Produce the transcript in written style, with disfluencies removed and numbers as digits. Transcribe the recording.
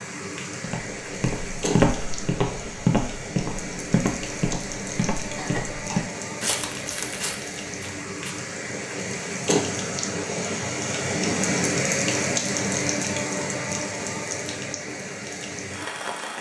(no speech)